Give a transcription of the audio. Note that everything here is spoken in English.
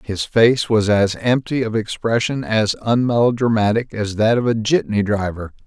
His face was as empty of expression, as unmelodramatic as that of a jitney driver.